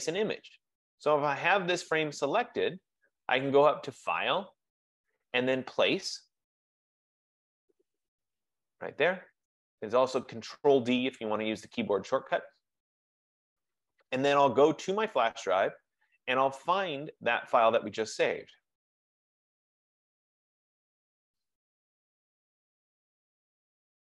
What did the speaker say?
an image. So if I have this frame selected, I can go up to File and then Place. Right there. There's also Control D if you want to use the keyboard shortcut. And then I'll go to my flash drive and I'll find that file that we just saved.